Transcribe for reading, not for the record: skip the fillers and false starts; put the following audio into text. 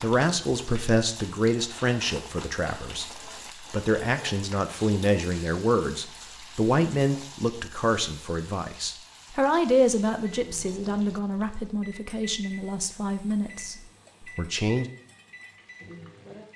The rascals professed the greatest friendship for the trappers, but their actions not fully measuring their words, the white men looked to Carson for advice. Her ideas about the gypsies had undergone a rapid modification in the last 5 minutes. Or changed?